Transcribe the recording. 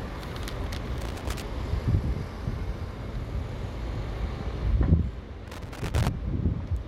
(no speech)